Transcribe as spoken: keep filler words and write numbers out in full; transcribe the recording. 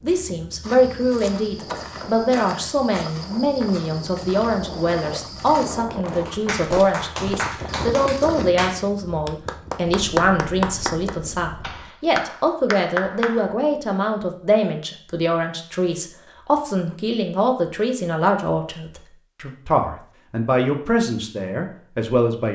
This seems very cruel indeed, but there are so many, many millions of the orange dwellers, all sucking the juice of orange trees, that although they are so small, and each one drinks so little sap, yet altogether they do a great amount of damage to the orange trees, often killing all the trees in a large orchard. Tarth, and by your presence there, as well as by